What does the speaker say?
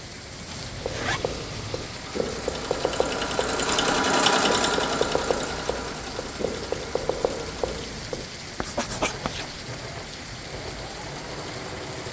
(no speech)